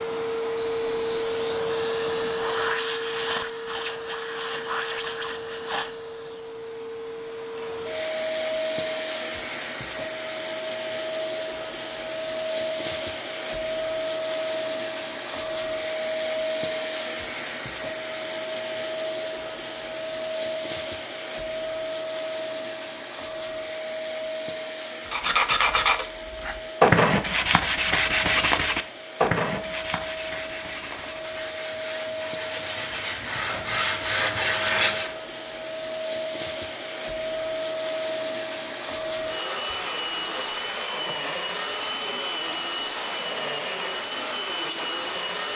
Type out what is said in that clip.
(no speech)